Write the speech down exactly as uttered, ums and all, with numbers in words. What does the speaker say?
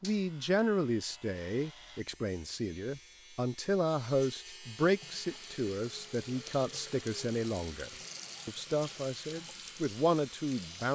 We generally stay, explained Celia, until our host breaks it to us that he can't stick us any longer. Of stuff, I said, with one or two bounty